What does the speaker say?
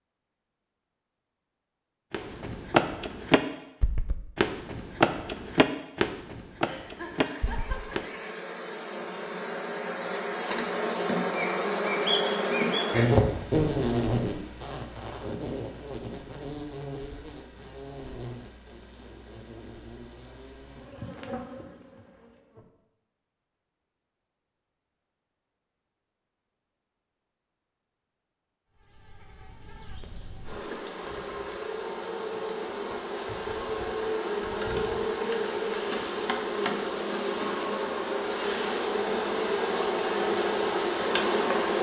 (no speech)